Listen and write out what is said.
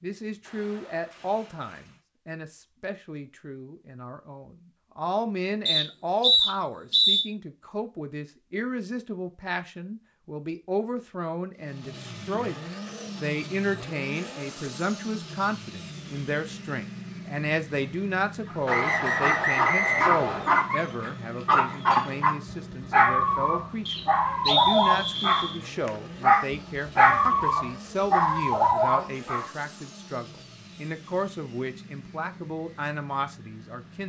This is true at all times, and especially true in our own. All men and all powers seeking to cope with this irresistible passion will be overthrown and destroyed. They entertain a presumptuous confidence in their strength, and as they do not suppose that they can henceforward ever have occasion to claim the assistance of their fellow creatures, they do not scruple to show that they care for hypocrisy seldom yields without a protracted struggle, in the course of which implacable animosities are kindled